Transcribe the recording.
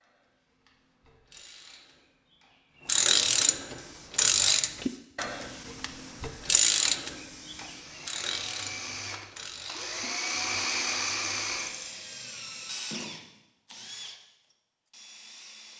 (no speech)